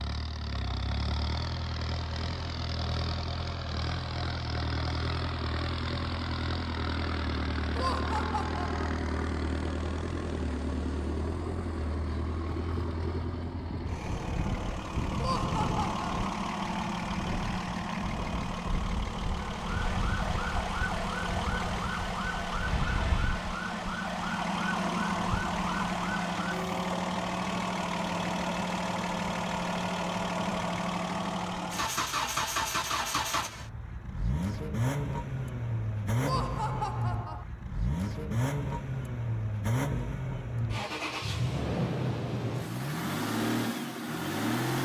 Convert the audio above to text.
(no speech)